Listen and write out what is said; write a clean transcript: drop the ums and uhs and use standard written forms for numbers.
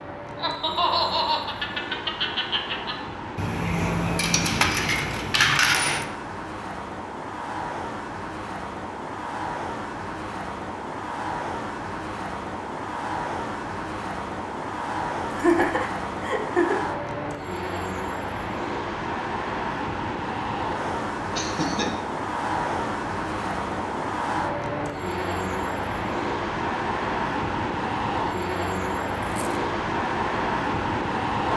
(no speech)